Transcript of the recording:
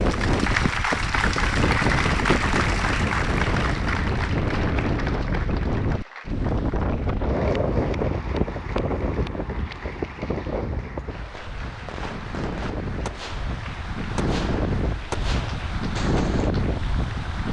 (no speech)